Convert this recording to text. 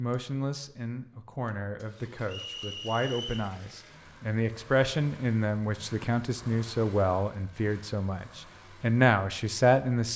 motionless in a corner of the coach with wide-open eyes, and the expression in them which the Countess knew so well and feared so much. And now she sat in the